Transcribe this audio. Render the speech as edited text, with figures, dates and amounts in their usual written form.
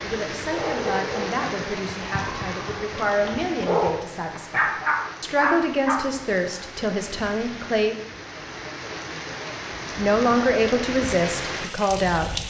with excitement left, and that would produce an appetite it would require 1,000,000 a day to satisfy. Struggled against his thirst till his tongue clave. No longer able to resist, he called out,